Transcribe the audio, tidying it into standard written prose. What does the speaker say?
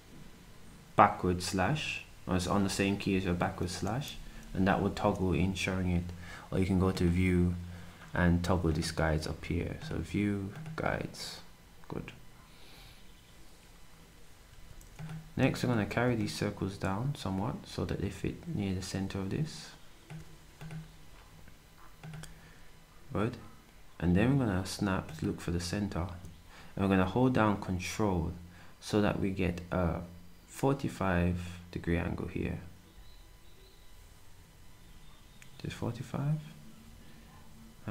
backward slash, or it's on the same key as your backward slash, and that would toggle in showing it. Or you can go to view and toggle these guides up here. So view guides, good. Next, I'm going to carry these circles down somewhat so that they fit near the center of this. Good. And then we're going to snap to look for the center. And we're going to hold down Control so that we get a 45-degree angle here. Just 45.